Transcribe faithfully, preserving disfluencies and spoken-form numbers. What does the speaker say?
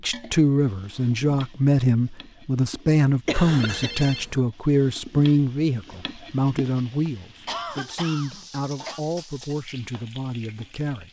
Two Rivers, and Jacques met him with a span of ponies attached to a queer spring vehicle mounted on wheels that seemed out of all proportion to the body of the carriage.